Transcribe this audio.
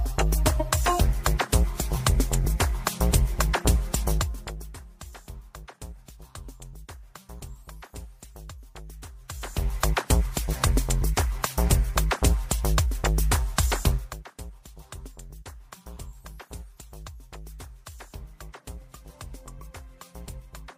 (no speech)